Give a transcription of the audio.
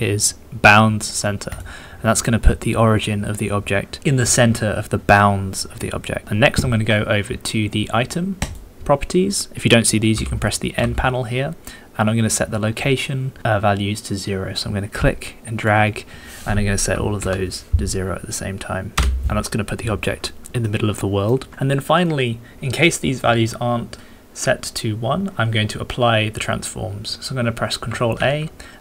is bounds center, and that's going to put the origin of the object in the center of the bounds of the object. And next I'm going to go over to the item properties. If you don't see these, you can press the N panel here, and I'm going to set the location values to 0. So I'm going to click and drag, and I'm going to set all of those to 0 at the same time, and that's going to put the object in the middle of the world. And then finally, in case these values aren't set to 1, I'm going to apply the transforms. So I'm going to press Ctrl A,